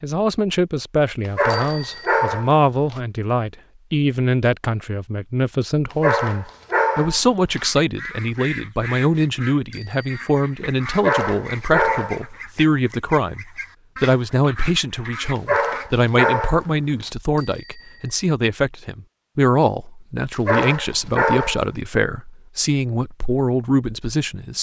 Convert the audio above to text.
His horsemanship, especially after hounds, was a marvel and delight, even in that country of magnificent horsemen. I was so much excited and elated by my own ingenuity in having formed an intelligible and practicable theory of the crime, that I was now impatient to reach home, that I might impart my news to Thorndyke and see how they affected him. We are all naturally anxious about the upshot of the affair, seeing what poor old Reuben's position is.